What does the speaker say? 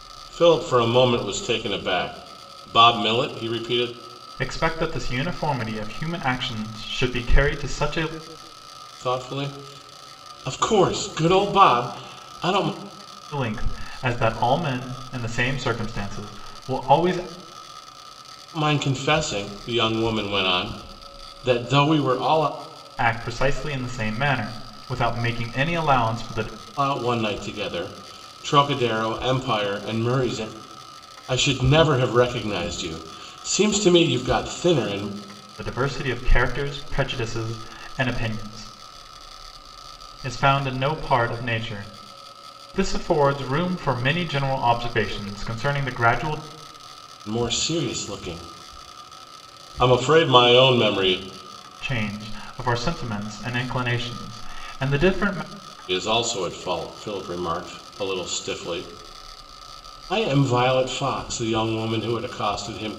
Philip for a moment was taken aback. Bob Millet, he repeated. Expect that this uniformity of human actions should be carried to such a... Thoughtfully. Of course, good old Bob. I don't... length as that all men in the same circumstances will always... Mind confessing, the young woman went on, that though we were all... act precisely in the same manner, without making any allowance for the... out one night together, Trocadero, Empire, and Murray's... I should never have recognized you. Seems to me you've got thinner in... The diversity of characters, prejudices, and opinions is found in no part of nature. This affords room for many general observations concerning the gradual... More serious looking. I'm afraid my own memory... change of our sentiments and inclinations, and the different... is also at fault, Philip remarked, a little stiffly. I am Violet Fox, the young woman who had accosted him.